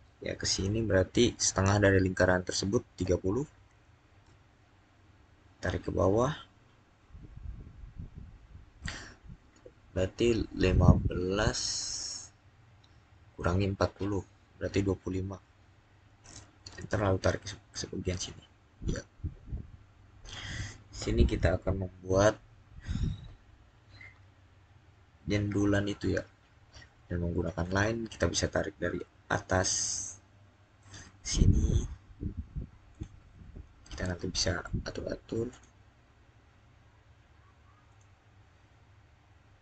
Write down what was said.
Ya, ke sini berarti setengah dari lingkaran tersebut 30. Tarik ke bawah. Berarti 15 kurangi 40. Berarti 25. Kita lalu tarik ke sebagian sini. Ya. Sini kita akan membuat jendulan itu ya. Dan menggunakan line kita bisa tarik dari atas sini. Kita nanti bisa atur-atur.